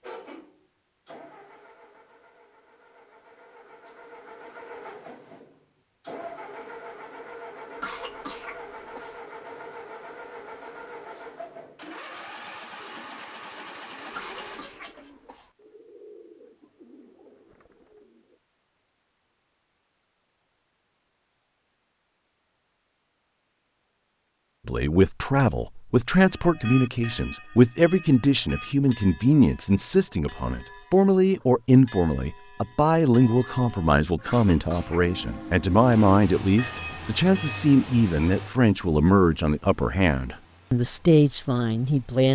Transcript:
With travel, with transport communications, with every condition of human convenience insisting upon it, formally or informally, a bilingual compromise will come into operation. And to my mind, at least, the chances seem even that French will emerge on the upper hand. On the stage line, he blandly